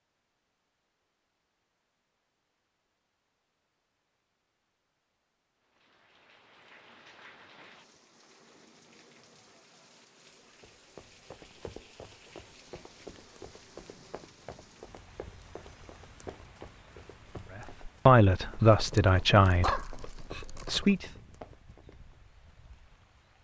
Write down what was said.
Violet, thus did I chide. Sweet